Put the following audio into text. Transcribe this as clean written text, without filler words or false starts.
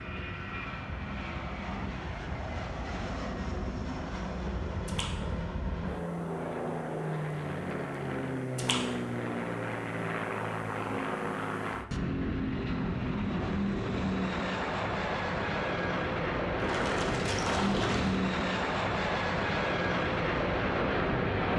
(no speech)